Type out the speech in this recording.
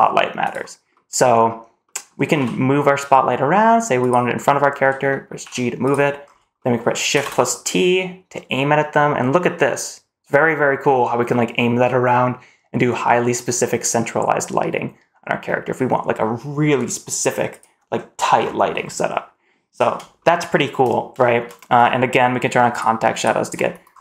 spotlight matters. So we can move our spotlight around. Say we want it in front of our character, press G to move it. Then we can press Shift plus T to aim it at them. And look at this. It's very, very cool how we can like aim that around and do highly specific centralized lighting on our character if we want like a really specific, like tight lighting setup. So that's pretty cool, right? And again, we can turn on contact shadows to get